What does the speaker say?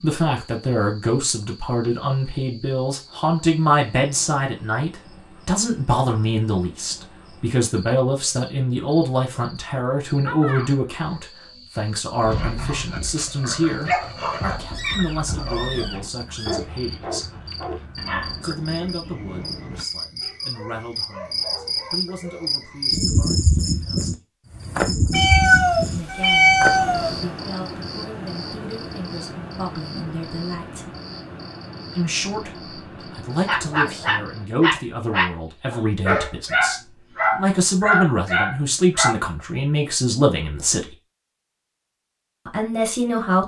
The fact that there are ghosts of departed unpaid bills haunting my bedside at night doesn't bother me in the least, because the bailiffs set in the old life-rent terror to an overdue account, thanks to our beneficent systems here, are kept in the less agreeable sections of Hades. So the man got the wood on a sledge and rattled home, but he wasn't overpleased with the bargain fancy. Bubbling in their delight. In short, I'd like to live here and go to the other world every day to business, like a suburban resident who sleeps in the country and makes his living in the city. Unless you know how